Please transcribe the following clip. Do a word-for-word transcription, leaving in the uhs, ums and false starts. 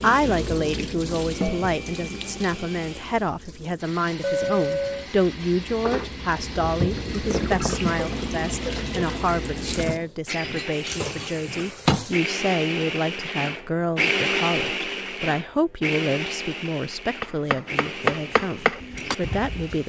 I like a lady who is always polite and doesn't snap a man's head off if he has a mind of his own. Don't you, George?" asked Dolly, with his best smile possessed, and a Harvard stare of disapprobation for Josie. "You say you would like to have girls at your college, but I hope you will learn to speak more respectfully of them before they come, for that will be